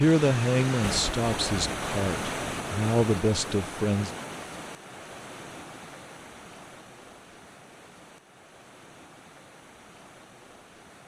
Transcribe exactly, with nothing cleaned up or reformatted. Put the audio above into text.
Here the hangman stops his cart, and all the best of friends